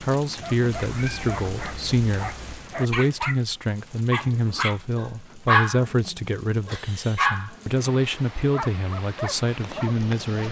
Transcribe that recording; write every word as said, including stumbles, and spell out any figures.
Charles feared that Mister Gould, senior, was wasting his strength and making himself ill by his efforts to get rid of the concession. For desolation appealed to him like the sight of human misery.